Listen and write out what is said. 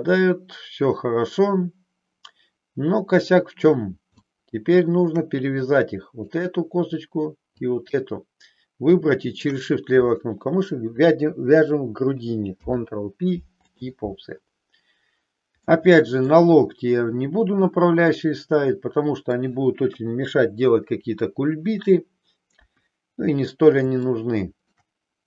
Дает, все хорошо. Но косяк в чем? Теперь нужно перевязать их. Вот эту косточку и вот эту. Выбрать и через Shift левая кнопка мыши вяжем в грудине. Ctrl-P и Offset. Опять же, на локти я не буду направляющие ставить, потому что они будут очень мешать делать какие-то кульбиты. Ну и не столь они нужны.